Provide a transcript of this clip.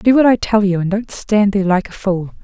Do what I tell you and don't stand there like a fool.